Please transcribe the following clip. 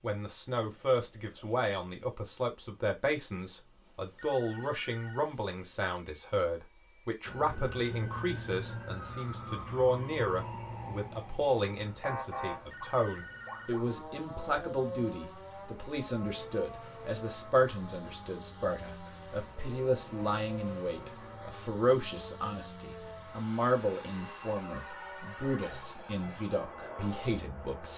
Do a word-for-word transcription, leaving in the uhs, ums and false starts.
When the snow first gives way on the upper slopes of their basins, a dull rushing rumbling sound is heard, which rapidly increases and seems to draw nearer with appalling intensity of tone. It was implacable duty. The police understood, as the Spartans understood Sparta, a pitiless lying in wait, a ferocious honesty, a marble informer, Brutus in Vidocq. He hated books.